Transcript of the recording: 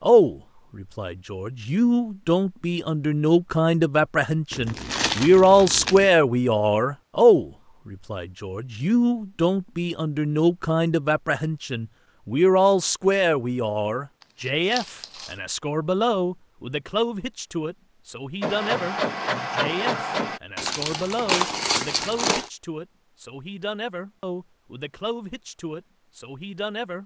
"Oh," replied George, "you don't be under no kind of apprehension. We're all square, we are." "Oh," replied George, "you don't be under no kind of apprehension. We're all square, we are. J.F. and a score below, with a clove hitch to it, so he done ever. J.F. and a score below, with a clove hitch to it, so he done ever. Oh, with a clove hitch to it, so he done ever."